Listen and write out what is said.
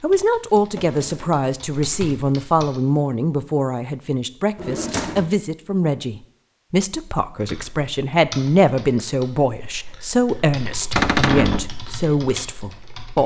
I was not altogether surprised to receive on the following morning, before I had finished breakfast, a visit from Reggie. Mr. Parker's expression had never been so boyish, so earnest, and yet so wistful.